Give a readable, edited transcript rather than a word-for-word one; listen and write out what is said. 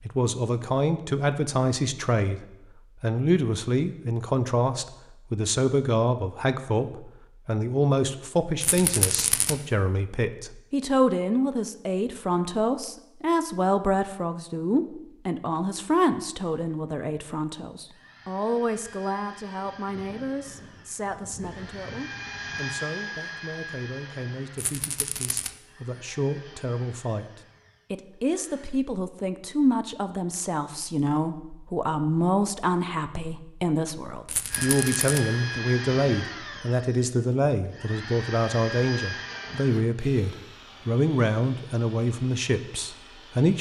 It was of a kind to advertise his trade, and ludicrously in contrast with the sober garb of Hagthorpe and the almost foppish daintiness of Jeremy Pitt. He towed in with his 8 front toes, as well-bred frogs do, and all his friends towed in with their 8 front toes. "Always glad to help my neighbours," said the snapping turtle. And so back to Maracaibo came those defeated victors of that short, terrible fight. It is the people who think too much of themselves, you know, who are most unhappy in this world. You will be telling them that we have delayed, and that it is the delay that has brought about our danger. They reappeared, rowing round and away from the ships, and each